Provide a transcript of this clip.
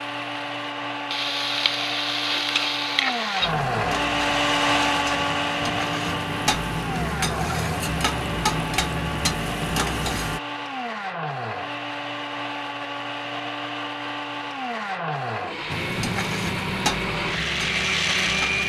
(no speech)